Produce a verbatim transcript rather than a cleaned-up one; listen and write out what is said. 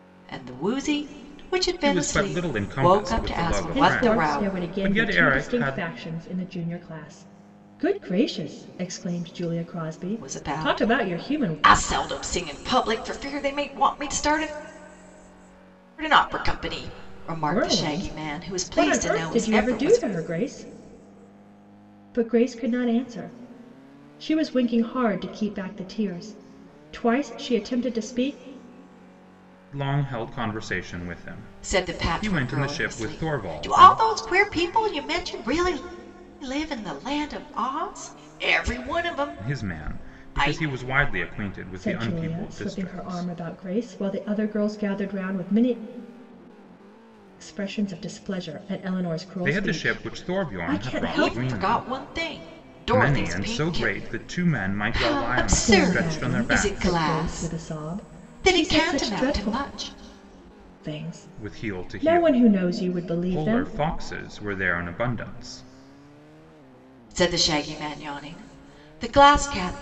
and the woozy, which had been asleep, woke up to ask what the row. There would again be two distinct factions in the junior class. Good gracious! Exclaimed Julia Crosby. Was about. Talk about your human. I seldom sing in public for fear they may want me to start an, an opera company, remarked Merlin. The shaggy man, who was pleased to know his effort. What on earth did you ever do to her, Grace? But Grace could not answer. She was winking hard to keep back the tears. Twice she attempted to speak. Long-held conversation with him. Said the patchwork girl. He went in the ship with Thorvald. Do all those queer people you mentioned really live in the land of Oz? Every one of them. His man, because I, he was widely acquainted with the unpeopled districts. Slipping her arm about Grace, while the other girls gathered round with many expressions of displeasure at Eleanor's cruel speech. They had the ship which Thorbjorn had brought to forgot one thing. Many and so great that two men might well lie on them, stretched on their backs. Is it glass? With a sob. Then it can't amount to much. Things. With heel to heel. No one who knows you would believe them. Polar foxes were there in abundance. Said the shaggy man, yawning. The glass cat